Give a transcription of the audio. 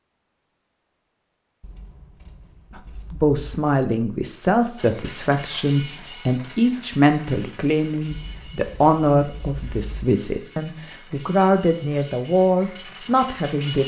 both smiling with self satisfaction and each mentally claiming the honor of this visit. Who crowded near the wall, not having been